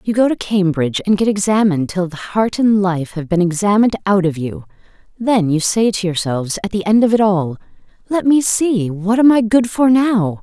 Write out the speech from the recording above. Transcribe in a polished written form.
You go to Cambridge and get examined till the heart and life have been examined out of you. Then you say to yourselves at the end of it all, "Let me see, what am I good for now?"